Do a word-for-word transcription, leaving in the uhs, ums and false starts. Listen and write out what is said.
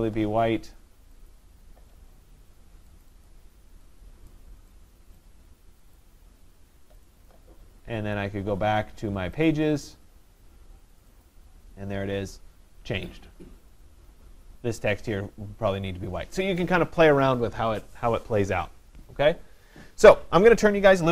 be white. And then I could go back to my pages, and there it is, changed. This text here will probably need to be white. So you can kind of play around with how it how it plays out. Okay? So I'm going to turn you guys loose.